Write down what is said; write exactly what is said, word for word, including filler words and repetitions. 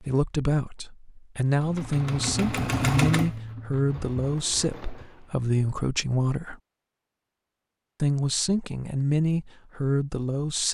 They looked about, and now the thing was sinking, and Minnie heard the low sip of the encroaching water. The thing was sinking, and Minnie heard the low sip